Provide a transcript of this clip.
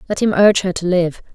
Let him urge her to live,